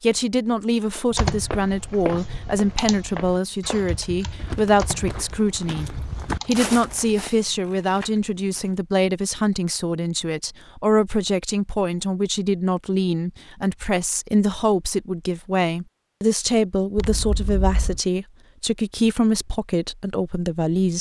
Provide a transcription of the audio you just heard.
Yet she did not leave a foot of this granite wall, as impenetrable as futurity, without strict scrutiny. He did not see a fissure without introducing the blade of his hunting sword into it, or a projecting point on which he did not lean and press in the hopes it would give way. This table, with a sort of vivacity, took a key from his pocket and opened the valise.